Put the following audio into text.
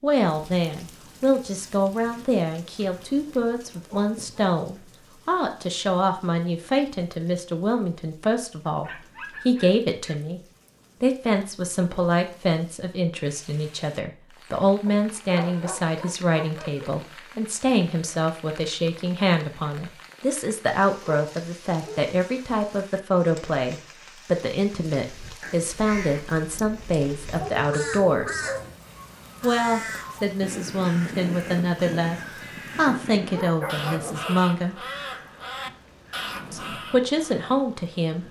Well then, we'll just go around there and kill 2 birds with 1 stone. I ought to show off my new phaeton to Mr. Wilmington first of all. He gave it to me." They fenced with some polite fence of interest in each other, the old man standing beside his writing table and staying himself with a shaking hand upon it. This is the outgrowth of the fact that every type of the photoplay, but the intimate, is founded on some phase of the out-of-doors. "Well," said Mrs. Wilmington with another laugh, "I'll think it over, Mrs. Munger." Which isn't home to him,